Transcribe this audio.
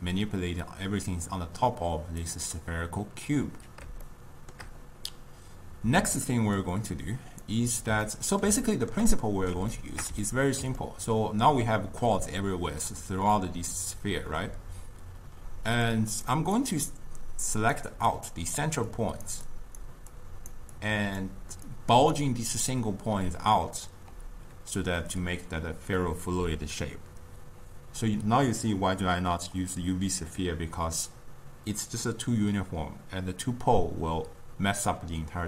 manipulate everything on the top of this spherical cube. Next thing we're going to do is that, so basically the principle we're going to use is very simple. So now we have quads everywhere throughout this sphere, right? And I'm going to select out the central points and bulging this single point out so that to make that a ferrofluid shape. So now you see why do I not use the UV sphere, because it's just a too uniform and the two pole will mess up the entire